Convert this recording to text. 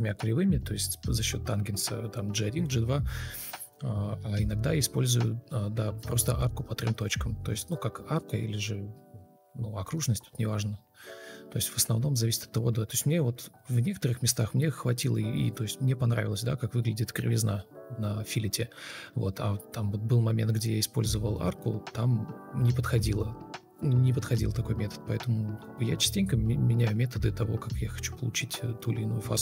кривыми, то есть за счет тангенса там G1, G2, а иногда использую, да, просто арку по 3 точкам, то есть, ну, как арка или же, ну, окружность, тут неважно. То есть в основном зависит от того, да, то есть мне вот в некоторых местах мне хватило и то есть мне понравилось, да, как выглядит кривизна на филете, вот, а там вот был момент, где я использовал арку, там не подходил такой метод, поэтому я частенько меняю методы того, как я хочу получить ту или иную фасу.